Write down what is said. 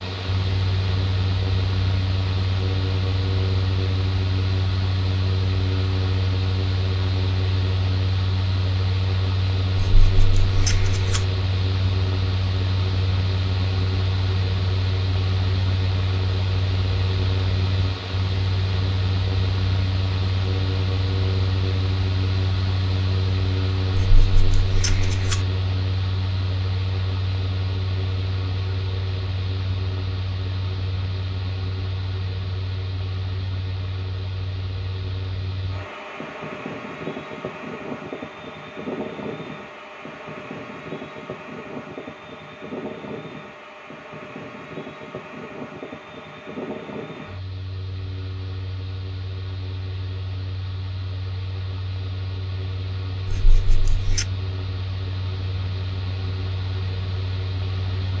(no speech)